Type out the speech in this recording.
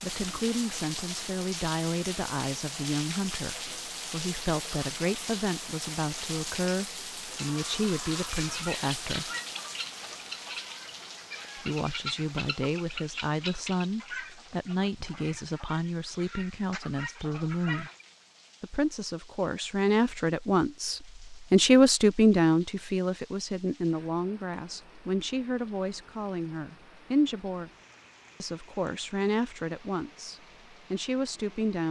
The concluding sentence fairly dilated the eyes of the young hunter, for he felt that a great event was about to occur in which he would be the principal actor. He watches you by day with his eye the sun. At night he gazes upon your sleeping countenance through the moon. The princess, of course, ran after it at once, and she was stooping down to feel if it was hidden in the long grass when she heard a voice calling her, "Ingiborg." Of course, ran after it at once, and she was stooping down